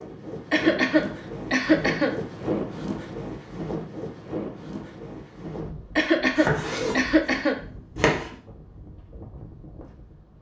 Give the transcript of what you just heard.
(no speech)